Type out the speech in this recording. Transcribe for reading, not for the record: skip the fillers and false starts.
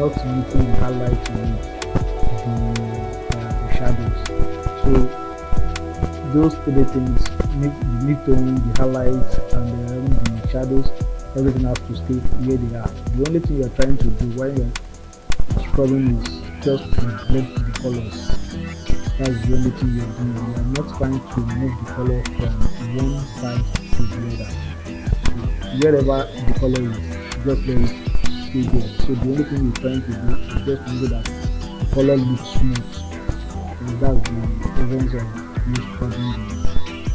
helps little in highlighting the shadows. So those 3 things, the midtone, the highlights, and the shadows, everything has to stay where they are. The only thing you are trying to do while you are scrubbing is just to blend the colors. That's the only thing you are doing. You are not trying to move the color from one side to the other. So wherever the color is, just let it stay there. So the only thing you're trying to do is just to make that the color looks smooth. So that's the essence of you scrubbing